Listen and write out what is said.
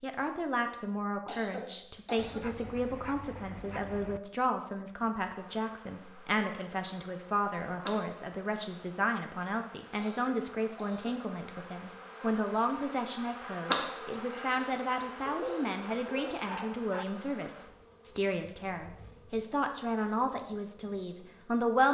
Yet Arthur lacked the moral courage to face the disagreeable consequences of a withdrawal from his compact with Jackson, and a confession to his father or Horace of the wretch's design upon Elsie, and his own disgraceful entanglement with him. When the long procession had closed, it was found that about 1,000 men had agreed to enter into William's service. Styria's terror. His thoughts ran on all that he was to leave, on the well